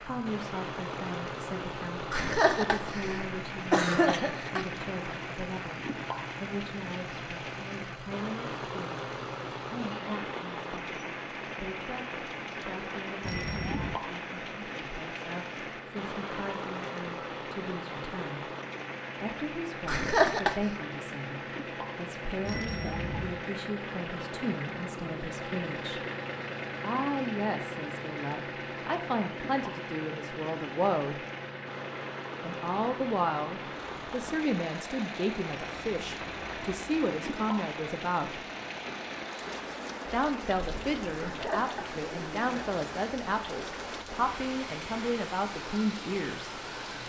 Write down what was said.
Calm yourself, my friend, said the Count, with a smile which he knew would indicate benevolence, but which in our expression was plainly scorn. "That means nothing. But a trifle, striking in a perhaps inconspicuous way so, since he caused me to lose your time." After his wife, the banker descended, as pale as though he had issued from his tomb instead of his cage. "Ah, yes," says Lolotte, "I find plenty to do in this world of woe." And all the while the serving-man stood gaping like a fish to see what his comrade was about. Down fell the fiddler into the apple tree, and down fell a dozen apples, popping and tumbling about the queen's ears.